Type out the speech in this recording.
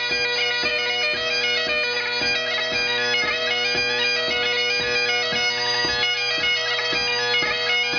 (no speech)